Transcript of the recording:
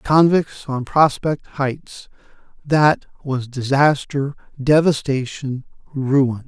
convicts on Prospect Heights. That was disaster, devastation, ruin.